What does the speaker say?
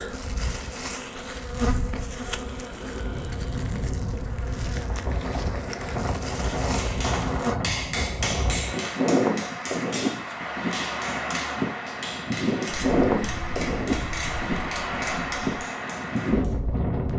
(no speech)